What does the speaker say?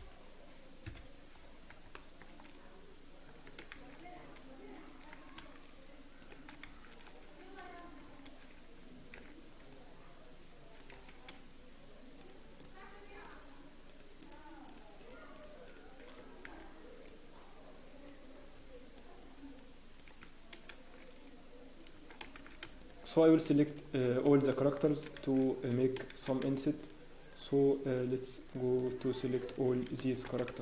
So I will select all the characters to make some inset. So let's go to select all these characters.